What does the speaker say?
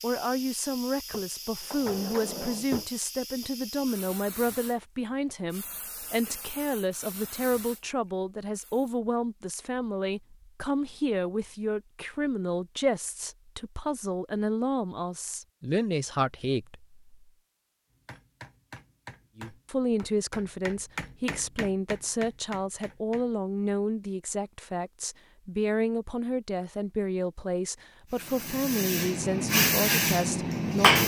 Or are you some reckless buffoon who has presumed to step into the domino my brother left behind him, and careless of the terrible trouble that has overwhelmed this family, come here with your criminal jests to puzzle and alarm us?" Linley's heart ached. Fully into his confidence, he explained that Sir Charles had all along known the exact facts bearing upon her death and burial place, but for family reasons he thought it best not to